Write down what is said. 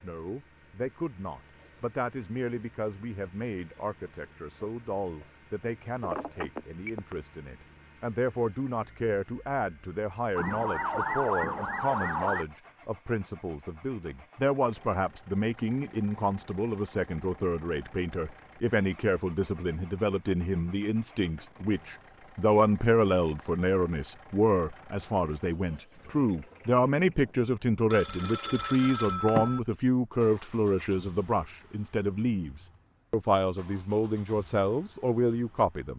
No, they could not, but that is merely because we have made architecture so dull that they cannot take any interest in it, and therefore do not care to add to their higher knowledge the poor and common knowledge of principles of building. There was perhaps the making in Constable of a second or third-rate painter, if any careful discipline had developed in him the instincts which, though unparalleled for narrowness, were, as far as they went, true. There are many pictures of Tintoret in which the trees are drawn with a few curved flourishes of the brush instead of leaves. Profiles of these moldings yourselves, or will you copy them?